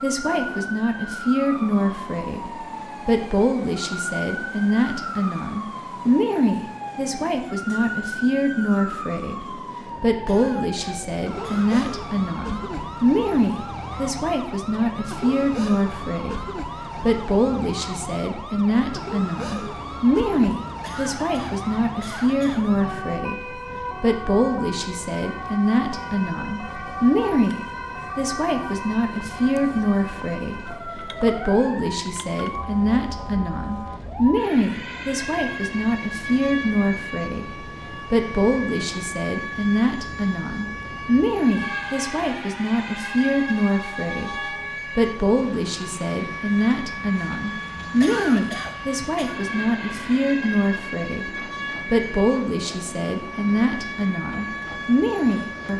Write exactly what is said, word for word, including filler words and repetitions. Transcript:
His wife was not afeard nor afraid, but boldly she said, and that anon, Mary! His wife was not afeard nor afraid, but boldly she said, and that anon, Mary! His wife was not afeard nor afraid, but boldly she said, and that anon, Mary! His wife was not afeard nor afraid, but boldly she said, and that anon, Mary! His wife was not afeard nor afraid, but boldly she said, and that anon, Mary! His wife was not afeard nor afraid, but boldly she said, and that anon, Mary! His wife was not afeard nor afraid, but boldly she said, and that anon, Mary! His wife was not afeard nor afraid, but boldly she said, and that anon, Mary!